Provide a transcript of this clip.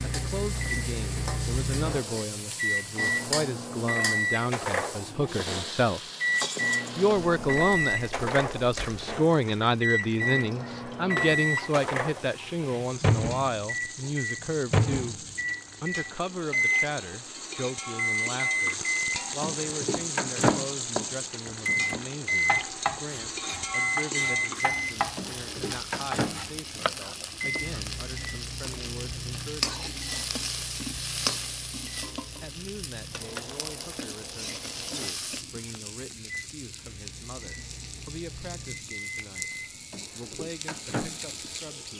At the close of the game, there was another boy on the field who was quite as glum and downcast as Hooker himself. "Your work alone that has prevented us from scoring in either of these innings. I'm getting so I can hit that shingle once in a while, and use a curve too." Under cover of the chatter, joking and laughter, while they were changing their clothes in the dressing room of the gymnasium, Grant, observing the dejection Springer could not hide and save himself, again uttered some friendly words of encouragement. At noon that day, Roy Hooker returned to school, bringing a written excuse from his mother. "There'll be a practice game tonight. We'll play against the picked-up scrub team